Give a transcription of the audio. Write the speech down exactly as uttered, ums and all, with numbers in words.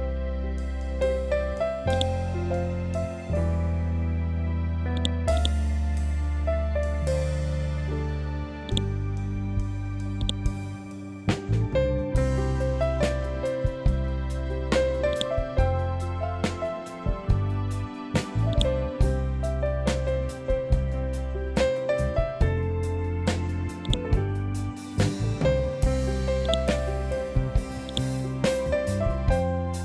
(no speech)